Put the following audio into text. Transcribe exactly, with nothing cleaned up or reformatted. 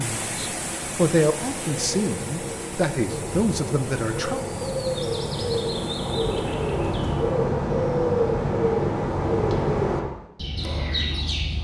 for they are often seen, that is, those of them that are troubled.